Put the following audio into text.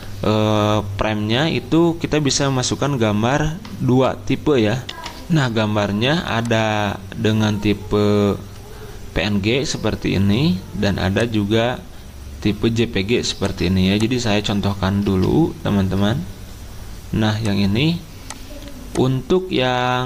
prime-nya itu kita bisa masukkan gambar 2 tipe ya. Nah, gambarnya ada dengan tipe PNG seperti ini dan ada juga tipe JPG seperti ini ya. Jadi saya contohkan dulu teman-teman. Nah, yang ini untuk yang